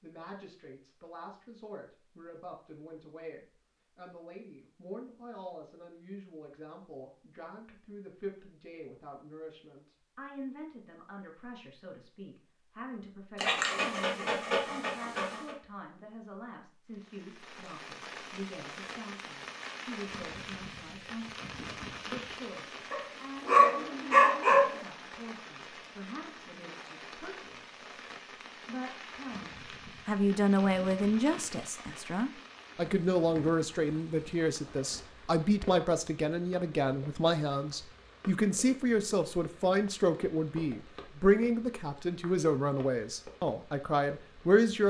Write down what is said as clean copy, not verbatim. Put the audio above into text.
The magistrates, the last resort, were rebuffed and went away, and the lady, mourned by all as an unusual example, dragged through the 5th day without nourishment. I invented them under pressure, so to speak, having to perfect the short time that has elapsed since you, doctor, began to count them. He reported my slight accident, but short, and perhaps it is perfect. But tell me. Have you done away with injustice, Astra? I could no longer restrain the tears at this. I beat my breast again and yet again with my hands. You can see for yourselves what a fine stroke it would be, bringing the captain to his own runaways. Oh, I cried, where is your